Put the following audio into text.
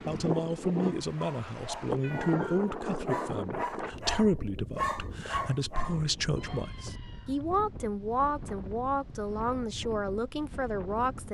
About a mile from me is a manor house belonging to an old Catholic family, terribly devout, and as poor as church mice. He walked and walked and walked along the shore, looking for the rocks that